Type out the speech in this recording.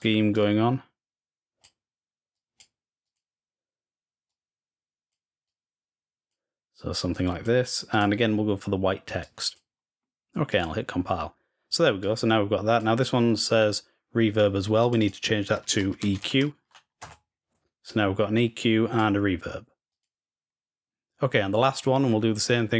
theme going on. So something like this, and again we'll go for the white text. Okay, I'll hit compile. So there we go, so now we've got that. Now this one says reverb as well, we need to change that to EQ. So now we've got an EQ and a reverb. Okay, and the last one, and we'll do the same thing.